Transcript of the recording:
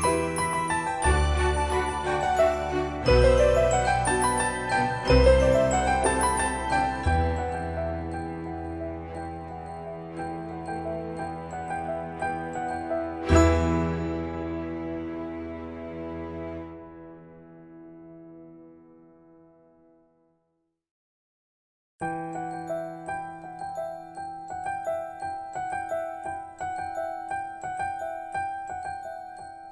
(no speech)